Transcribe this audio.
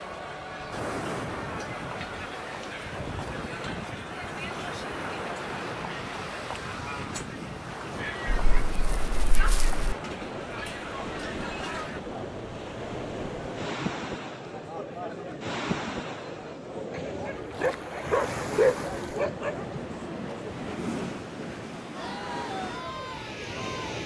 (no speech)